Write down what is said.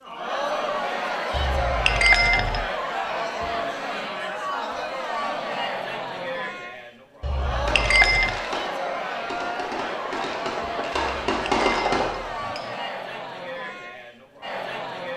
(no speech)